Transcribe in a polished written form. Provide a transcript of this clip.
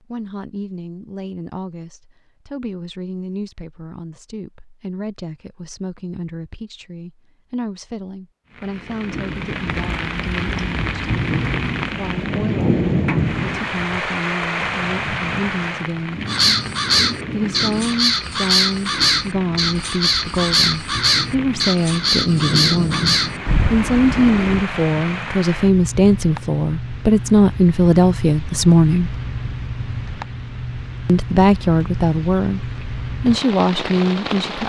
One hot evening, late in August, Toby was reading the newspaper on the stoop, and Red Jacket was smoking under a peach tree, and I was fiddling, when I found Toby getting wild and didn't take much time. Why, oil on him, I took my iPhone and went to the Indians again. It is gone with beads for golden. Never say I didn't give him warning. In 1794, there's a famous dancing floor, but it's not in Philadelphia this morning. Into the backyard without a word, and she washed me, and she put